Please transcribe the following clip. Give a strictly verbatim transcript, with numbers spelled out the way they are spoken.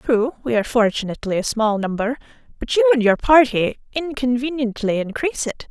True, we are fortunately a small number, but you and your party inconveniently increase it.